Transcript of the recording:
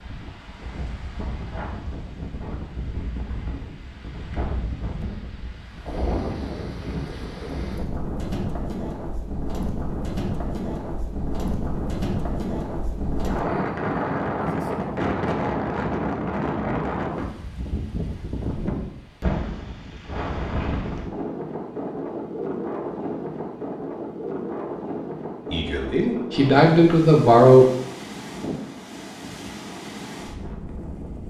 He dived into the burrow.